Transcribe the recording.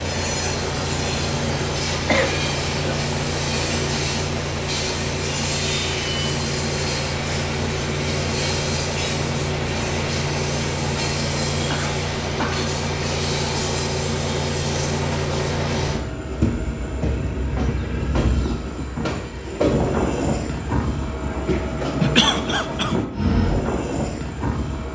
(no speech)